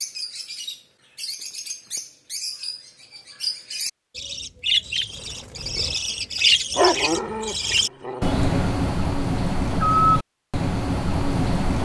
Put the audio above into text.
(no speech)